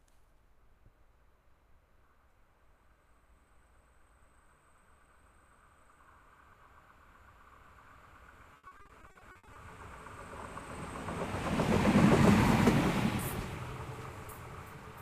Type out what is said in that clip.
(no speech)